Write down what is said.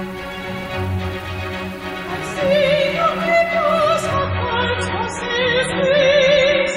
(no speech)